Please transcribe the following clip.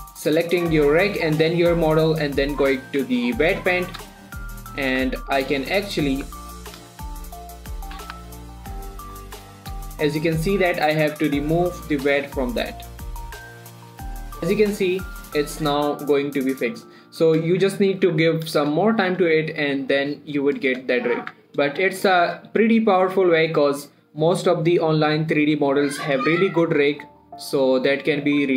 selecting your rig and then your model, and then going to the wet paint, and I can actually, as you can see that I have to remove the wet from that. As you can see, it's now going to be fixed. So you just need to give some more time to it and then you would get that rig. But it's a pretty powerful way because most of the online 3D models have really good rig, so that can be